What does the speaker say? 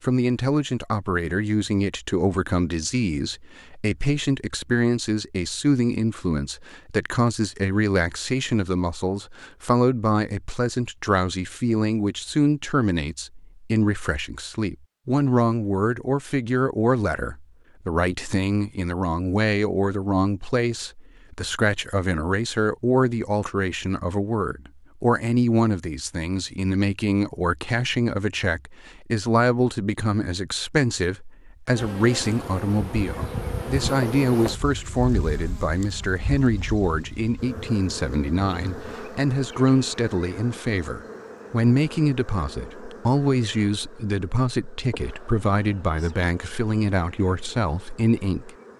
From the intelligent operator using it to overcome disease, a patient experiences a soothing influence that causes a relaxation of the muscles, followed by a pleasant, drowsy feeling which soon terminates in refreshing sleep. One wrong word or figure or letter, the right thing in the wrong way or the wrong place, the scratch of an eraser or the alteration of a word, or any one of these things in the making or cashing of a check is liable to become as expensive as a racing automobile. This idea was first formulated by Mr. Henry George in 1879 and has grown steadily in favor. When making a deposit, always use the deposit ticket provided by the bank, filling it out yourself in ink.